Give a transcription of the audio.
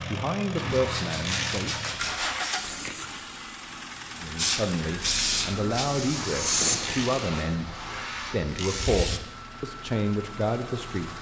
behind the Birthman plate. Then suddenly, under loud egress of 2 other men, then to a 4th, was chained which guarded the street